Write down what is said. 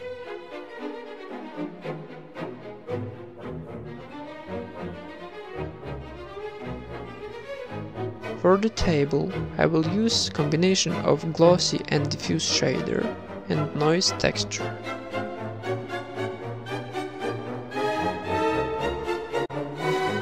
For the table, I will use a combination of glossy and diffuse shader and noise texture.